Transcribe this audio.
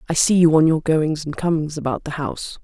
I see you on your goings and comings about the house.